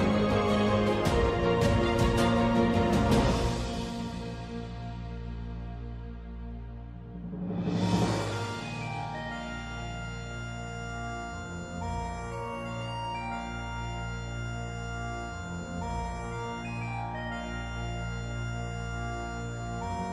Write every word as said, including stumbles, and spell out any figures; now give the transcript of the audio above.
(no speech)